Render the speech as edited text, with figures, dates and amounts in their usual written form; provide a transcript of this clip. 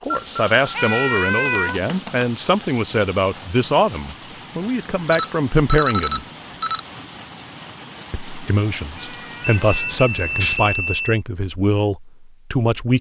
course, I've asked them over and over again, and something was said about this autumn, when we had come back from Pimperingen. Emotions, and thus subject, in spite of the strength of his will, to much weakness.